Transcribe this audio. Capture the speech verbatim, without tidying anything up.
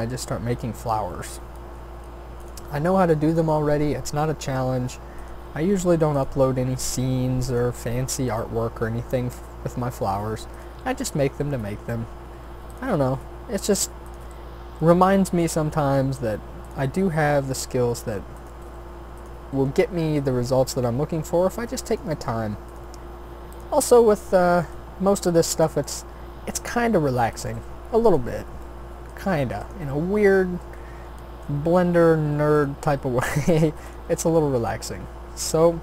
I just start making flowers. I know how to do them already. It's not a challenge. I usually don't upload any scenes or fancy artwork or anything f with my flowers. I just make them to make them. I don't know. It just reminds me sometimes that I do have the skills that will get me the results that I'm looking for if I just take my time. Also, with uh, most of this stuff, it's it's kind of relaxing. A little bit. Kinda. In a weird Blender nerd type of way. It's a little relaxing. So